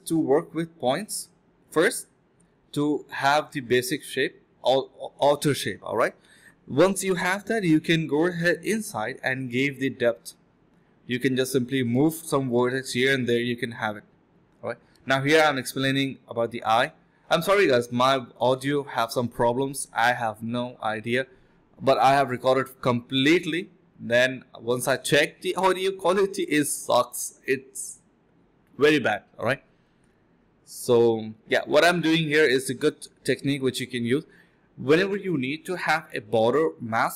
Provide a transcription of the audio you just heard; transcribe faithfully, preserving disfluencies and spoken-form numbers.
to work with points first to have the basic shape, outer shape. All right. Once you have that, you can go ahead inside and give the depth. You can just simply move some vertex here and there. You can have it. All right. Now here I'm explaining about the eye. I'm sorry guys, my audio have some problems. I have no idea, but I have recorded completely. Then once I check, the audio quality is sucks. It's very bad. All right. So yeah, what I'm doing here is a good technique which you can use whenever you need to have a border mask.